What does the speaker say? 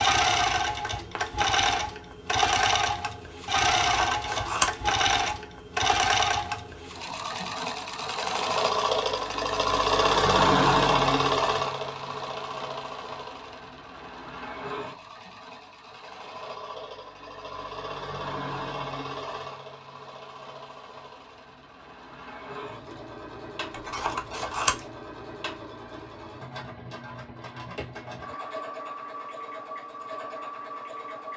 (no speech)